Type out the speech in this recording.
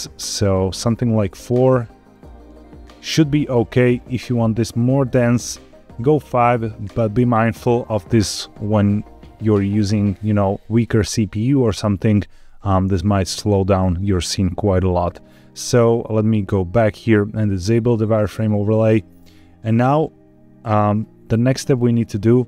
so something like 4 should be okay. If you want this more dense, go 5, but be mindful of this when you're using, you know, weaker CPU or something. This might slow down your scene quite a lot. So let me go back here and disable the wireframe overlay. And now the next step we need to do